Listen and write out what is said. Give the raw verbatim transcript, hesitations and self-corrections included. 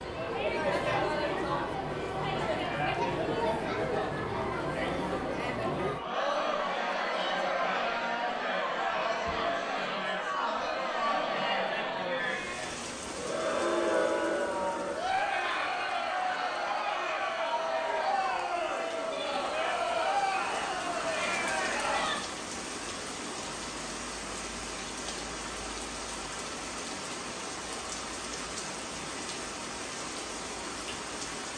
(no speech)